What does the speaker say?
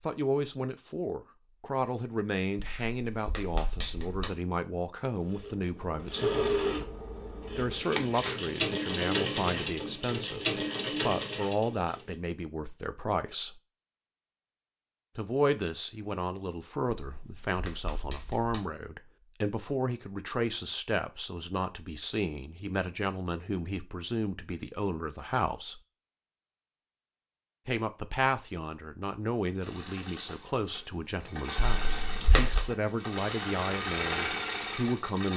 Thought you always went at 4. Cradle had remained hanging about the office in order that he might walk home with the new private secretary. There are certain luxuries which a man will find to be expensive, but for all that they may be worth their price. To avoid this, he went on a little further and found himself on a farm road, and before he could retrace his steps so as not to be seen, he met a gentleman whom he presumed to be the owner of the house. Came up the path yonder, not knowing that it would lead me so close to a gentleman's house. Peace that ever delighted the eye of man, who would come in